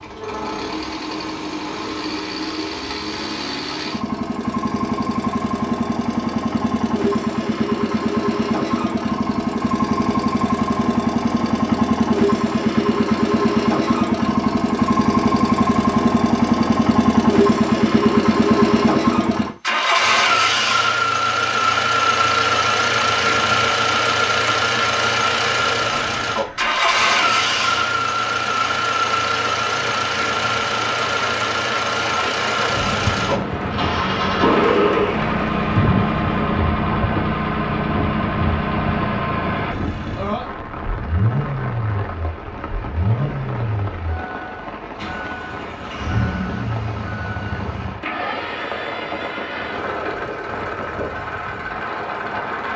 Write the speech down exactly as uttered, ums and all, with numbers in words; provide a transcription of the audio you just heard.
(no speech)